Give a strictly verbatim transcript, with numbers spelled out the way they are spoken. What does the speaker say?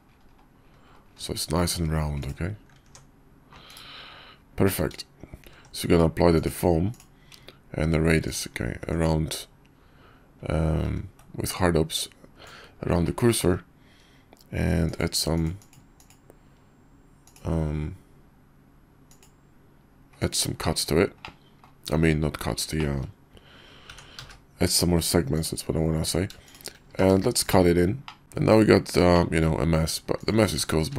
So it's nice and round, okay? Perfect. So you're gonna apply the deform and the radius, okay, around um, with hard ups around the cursor, and add some um, add some cuts to it. I mean, not cuts, the uh, add some more segments. That's what I want to say. And let's cut it in. And now we got uh, you know, a mess, but the mess is caused